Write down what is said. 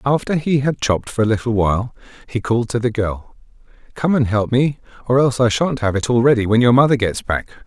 After he had chopped for a little while, he called to the girl, "Come and help me, or else I shan't have it all ready when your mother gets back."